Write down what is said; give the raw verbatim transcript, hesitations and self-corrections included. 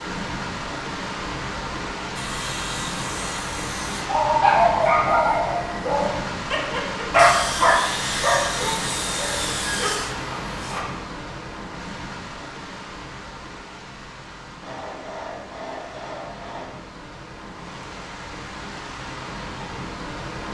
(no speech)